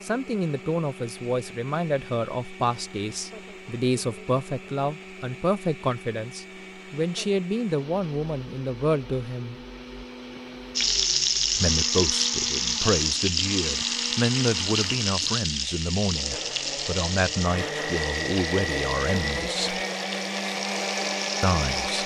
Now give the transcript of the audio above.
Something in the tone of his voice reminded her of past days, the days of perfect love and perfect confidence, when she had been the one woman in the world to him. Men that boasted and praised and jeered, men that would have been our friends in the morning, but on that night were already our enemies. Eyes